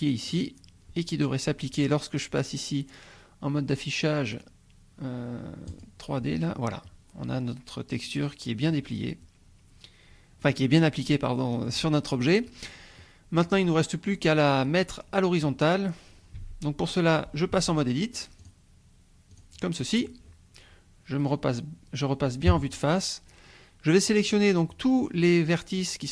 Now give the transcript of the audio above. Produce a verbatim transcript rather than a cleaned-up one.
qui est ici et qui devrait s'appliquer lorsque je passe ici en mode d'affichage euh, trois D. Là, voilà, on a notre texture qui est bien dépliée, enfin qui est bien appliquée pardon, sur notre objet. Maintenant, il ne nous reste plus qu'à la mettre à l'horizontale. Donc pour cela, je passe en mode Edit, comme ceci. Je me repasse, je repasse bien en vue de face. Je vais sélectionner donc tous les vertices qui